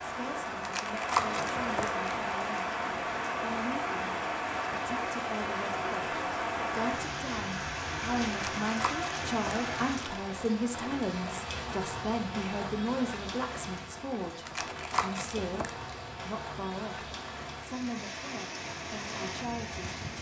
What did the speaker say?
Skills Manager so trainees are hiring. In a meeting, a tactical director jotted down Helmut Mantel's chart analyzing his talents. Just then he heard the noise of a blacksmith's forge and saw, not far off, someone appear, entering shouting,